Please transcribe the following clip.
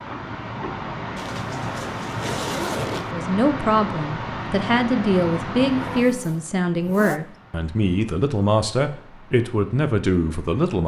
It was no problem that had to deal with big, fearsome-sounding words. And me, the little master, it would never do for the little